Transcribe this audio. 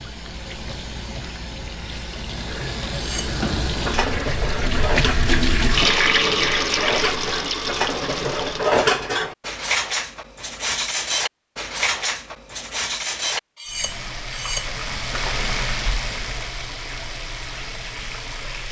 (no speech)